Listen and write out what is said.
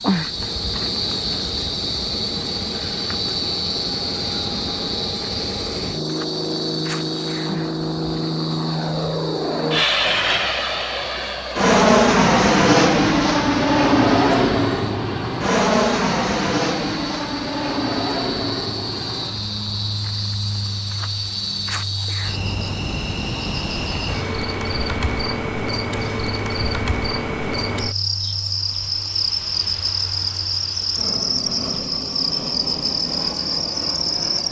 (no speech)